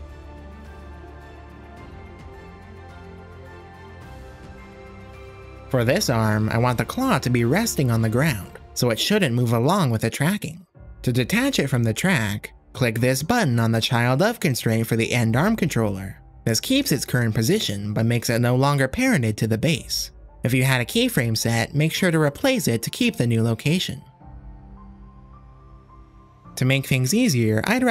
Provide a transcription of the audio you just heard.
For this arm, I want the claw to be resting on the ground, so it shouldn't move along with the tracking. To detach it from the track, click this button on the child of constraint for the end arm controller. This keeps its current position, but makes it no longer parented to the base. If you had a keyframe set, make sure to replace it to keep the new location. To make things easier, I'd